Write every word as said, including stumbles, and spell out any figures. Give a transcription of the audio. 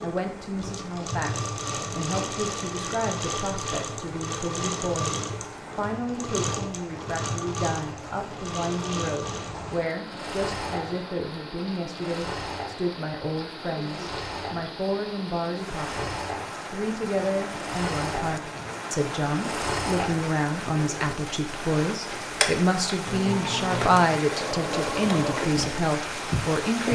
I went to Missus Halifax and helped her to describe the prospect to the inquisitive boy, finally hastening the refractory guy up the winding road, where, just as if it had been yesterday, stood my old friends, my four Lombardy poppers, three together and one apart, said John, looking around on his apple-cheeked boys. It must have been a sharp eye that detected any decrease of health, or increase